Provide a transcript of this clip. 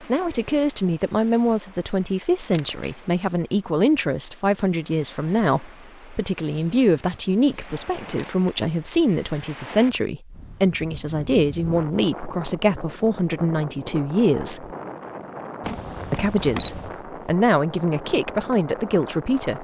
Now it occurs to me that my memoirs of the 25th century may have an equal interest 500 years from now, particularly in view of that unique perspective from which I have seen the 25th century, entering it as I did in one leap across a gap of 492 years. The cabbages. And now I'm giving a kick behind at the gilt repeater,